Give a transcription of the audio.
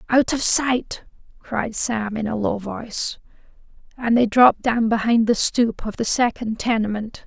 "Out of sight!" cried Sam in a low voice, and they dropped down behind the stoop of the second tenement.